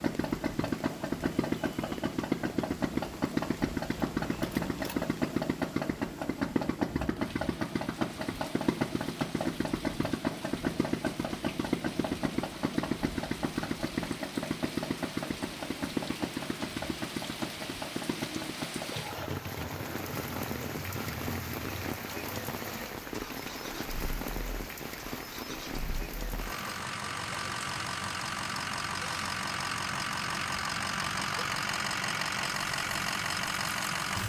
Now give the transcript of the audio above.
(no speech)